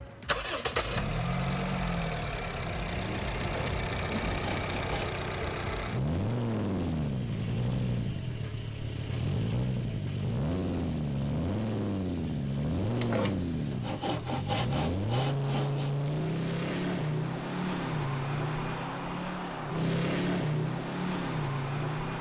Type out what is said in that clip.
(no speech)